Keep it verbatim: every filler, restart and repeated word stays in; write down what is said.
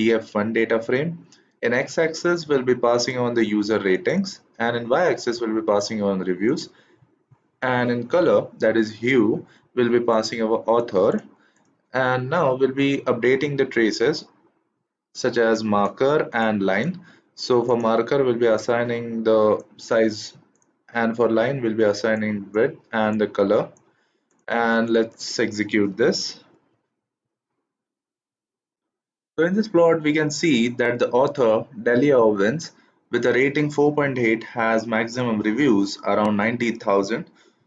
D F one data frame. In x-axis, we'll be passing on the user ratings, and in y-axis, we'll be passing on reviews. And in color, that is hue, we'll be passing our author. And now we'll be updating the traces such as marker and line. So for marker, we'll be assigning the size, and for line, we'll be assigning width and the color. And let's execute this. So in this plot, we can see that the author, Delia Owens, with a rating four point eight, has maximum reviews around ninety thousand.